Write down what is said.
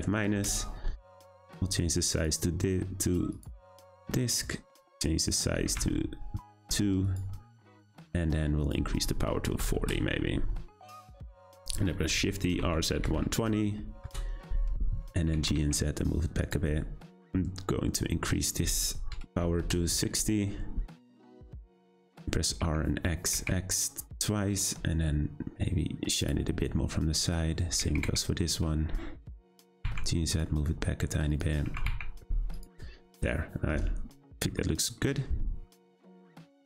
minus. We'll change the size to disk, change the size to 2, and then we'll increase the power to 40 maybe. And then press Shift D, RZ 120, and then G and Z and move it back a bit. I'm going to increase this power to 60. Press R and X twice, and then maybe shine it a bit more from the side. Same goes for this one. G and Z, move it back a tiny bit. There, I think that looks good.